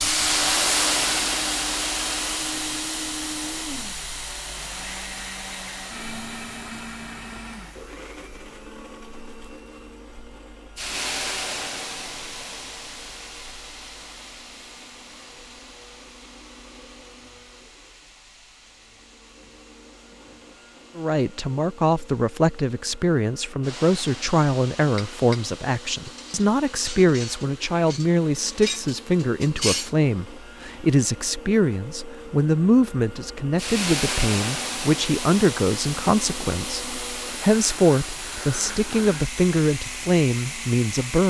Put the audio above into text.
Right to mark off the reflective experience from the grosser trial and error forms of action. It is not experience when a child merely sticks his finger into a flame. It is experience when the movement is connected with the pain which he undergoes in consequence. Henceforth, the sticking of the finger into flame means a burn.